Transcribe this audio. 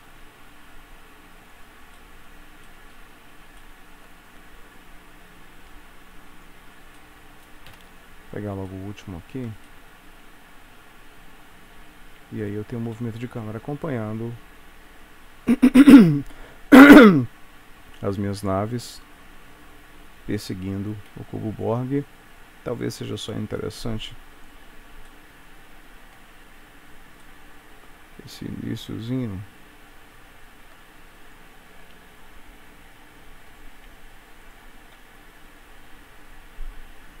Vou pegar logo o último aqui. E aí eu tenho um movimento de câmera acompanhando as minhas naves, perseguindo o cubo Borg. Talvez seja só interessante esse iniciozinho.